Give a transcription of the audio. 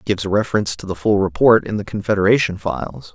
gives reference to the full report in the Confederation files.